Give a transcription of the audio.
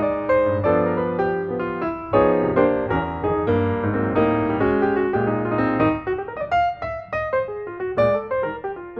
(no speech)